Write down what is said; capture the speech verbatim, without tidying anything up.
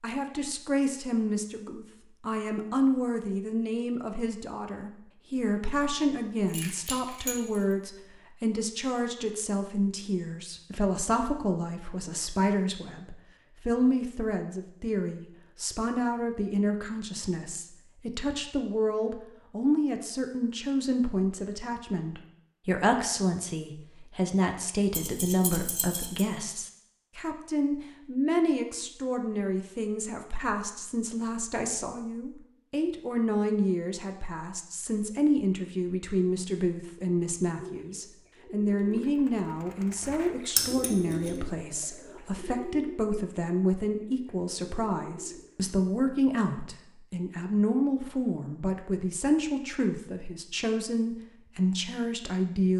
I have disgraced him, Mister Guth. I am unworthy the name of his daughter." Here passion again stopped her words and discharged itself in tears. The philosophical life was a spider's web. Filmy threads of theory spun out of the inner consciousness. It touched the world only at certain chosen points of attachment. "Your Excellency has not stated the number of guests." "Captain, many extraordinary things have passed since last I saw you." Eight or nine years had passed since any interview between Mister Booth and Miss Matthews, and their meeting now in so extraordinary a place affected both of them with an equal surprise. It was the working out, in abnormal form, but with essential truth, of his chosen and cherished ideal